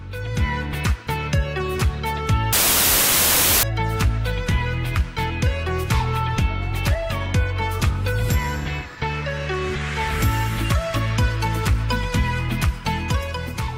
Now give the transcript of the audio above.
(no speech)